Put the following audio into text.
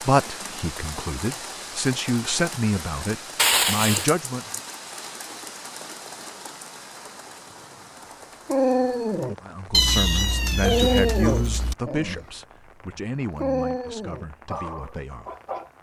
But, he concluded, since you sent me about it, my judgment... My uncle's sermons than to have used the bishops, which anyone might discover to be what they are.